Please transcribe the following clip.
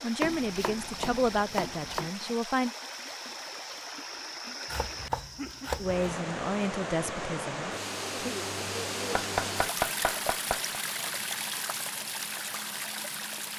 When Germany begins to trouble about that Dutchman, she will find ways in Oriental despotism.